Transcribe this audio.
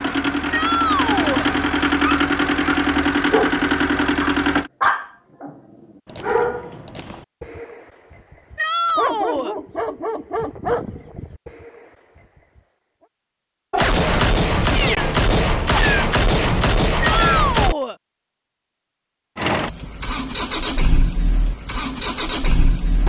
(no speech)